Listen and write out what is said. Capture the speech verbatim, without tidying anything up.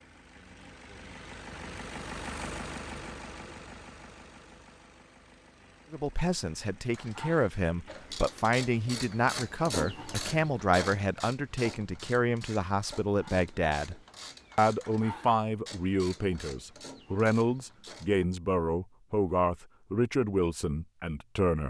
Peasants had taken care of him, but finding he did not recover, a camel driver had undertaken to carry him to the hospital at Baghdad. Had only five real painters: Reynolds, Gainsborough, Hogarth, Richard Wilson, and Turner.